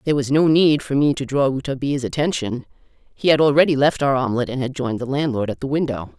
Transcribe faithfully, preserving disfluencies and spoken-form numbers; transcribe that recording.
There was no need for me to draw Rouletabille's attention. He had already left our omelette and had joined the landlord at the window.